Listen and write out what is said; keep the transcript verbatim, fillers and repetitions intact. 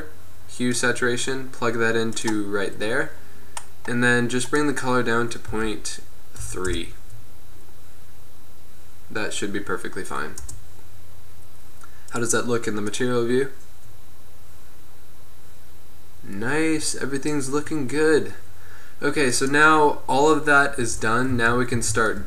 hue saturation, plug that into right there, and then just bring the color down to zero point three. That should be perfectly fine. How does that look in the material view? Nice, everything's looking good. Okay, so now all of that is done. Now we can start